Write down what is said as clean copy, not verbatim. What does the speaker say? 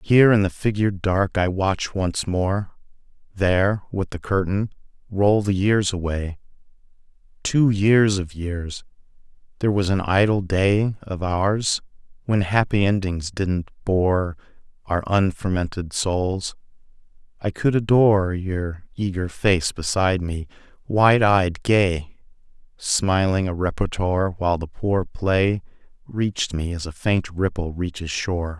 Here in the figured dark I watch once more. There, with the curtain, roll the years away. 2 years of years. There was an idle day of ours when happy endings didn't bore our unfermented souls. I could adore your eager face beside me, wide-eyed, gay, smiling a repertoire while the poor play reached me as a faint ripple reaches shore.